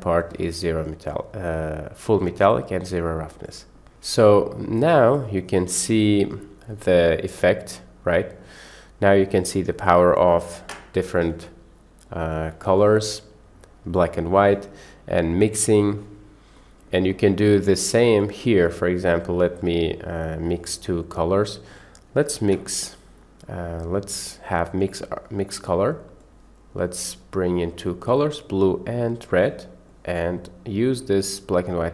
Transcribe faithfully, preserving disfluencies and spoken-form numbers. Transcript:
part is zero metal, uh, full metallic and zero roughness. So now you can see the effect, right? Now you can see the power of different uh, colors, black and white, and mixing. And you can do the same here. For example, let me uh, mix two colors. Let's mix, uh, let's have mix, mix color. Let's bring in two colors, blue and red, and use this black and white